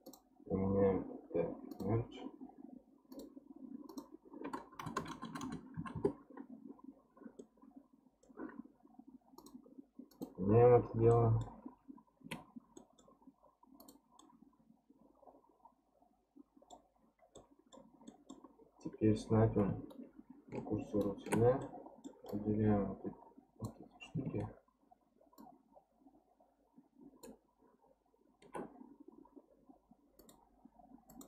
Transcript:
Заменяем это merge. Меняем это дело. Теперь снайпим по курсору сюда. Выделяем вот эти штуки.